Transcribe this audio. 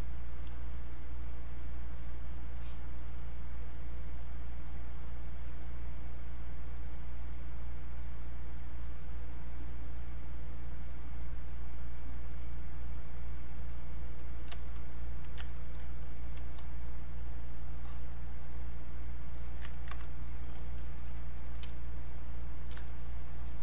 (no speech)